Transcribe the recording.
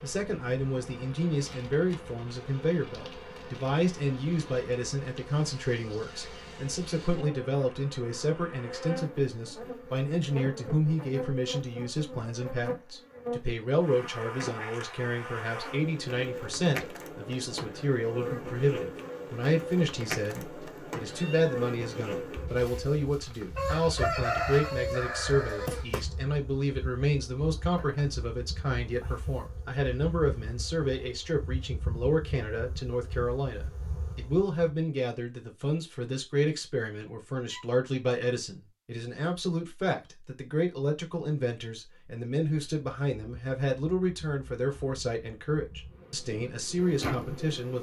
The second item was the ingenious and varied forms of conveyor belt, devised and used by Edison at the concentrating works, and subsequently developed into a separate and extensive business by an engineer to whom he gave permission to use his plans and patents. To pay railroad charges on ores carrying perhaps 80 to 90% of useless material would be prohibitive. When I had finished, he said, "It is too bad the money is gone, but I will tell you what to do. I also planned a great magnetic survey of the East, and I believe it remains the most comprehensive of its kind yet performed. I had a number of men survey a strip reaching from Lower Canada to North Carolina. It will have been gathered that the funds for this great experiment were furnished largely by Edison. It is an absolute fact that the great electrical inventors and the men who stood behind them have had little return for their foresight and courage. Sustain a serious competition with